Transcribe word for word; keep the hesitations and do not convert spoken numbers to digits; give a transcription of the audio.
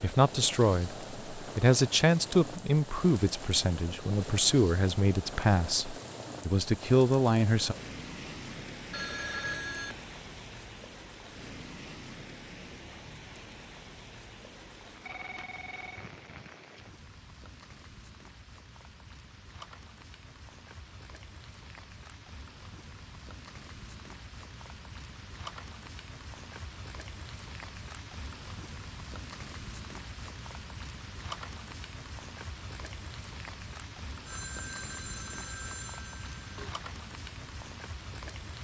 If not destroyed, it has a chance to improve its percentage when the pursuer has made its pass. It was to kill the lion herself.